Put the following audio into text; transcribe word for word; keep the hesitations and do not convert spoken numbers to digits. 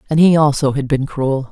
and he also had been cruel.